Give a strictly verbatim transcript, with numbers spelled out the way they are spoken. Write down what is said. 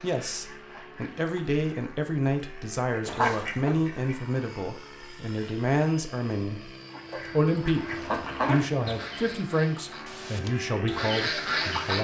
Yes, and every day and every night desires grow up many and formidable, and their demands are many. Olympique, you shall have fifty francs, and you shall be called